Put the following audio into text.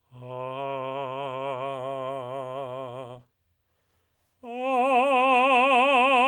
(no speech)